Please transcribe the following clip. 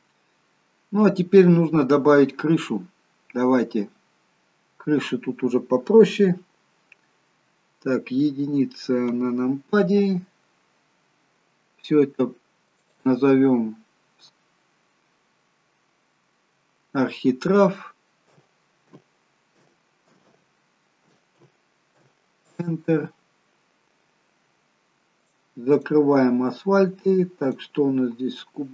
Ну а теперь нужно добавить крышу. Давайте. Крыша тут уже попроще. Так, единица на нампаде. Все это назовем архитрав. Enter. Закрываем асфальты. Так, что у нас здесь с кубом?